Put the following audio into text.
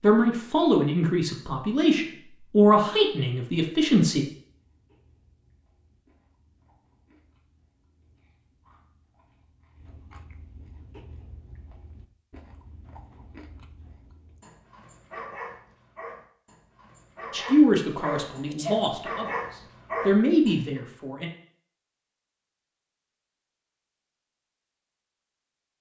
there might follow an increase of population or a heightening of the efficiency. Skewers the corresponding loss to others. There may be, therefore, an